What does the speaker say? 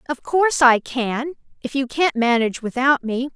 Of course I can, if you can't manage without me.